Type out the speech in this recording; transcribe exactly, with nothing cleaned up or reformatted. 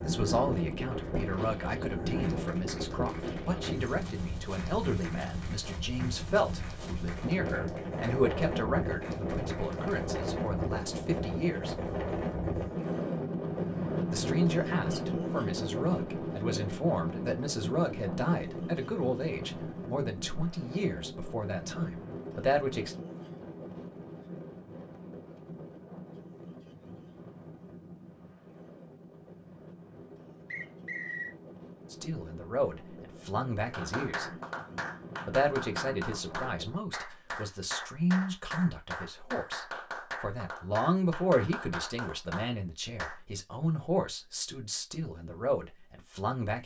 This was all the account of Peter Rugg I could obtain from Missus Croft, but she directed me to an elderly man, Mister James Felt, who lived near her, and who had kept a record of the principal occurrences for the last fifty years. The stranger asked for Missus Rugg, and was informed that Missus Rugg had died at a good old age, more than twenty years before that time. But that which ex still in the road and flung back his ears. But that which excited his surprise most was the strange conduct of his horse, for that long before he could distinguish the man in the chair, his own horse stood still in the road and flung back